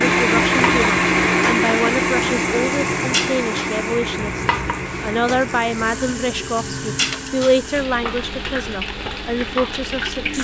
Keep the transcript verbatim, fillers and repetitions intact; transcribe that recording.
the Russian Duma, and by one of Russia's oldest and sanest revolutionists, another by Madame Breshkovsky, who later languished a prisoner in the fortress of Saint Peter.